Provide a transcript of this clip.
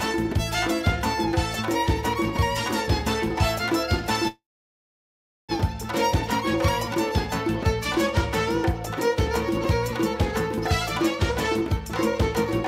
(no speech)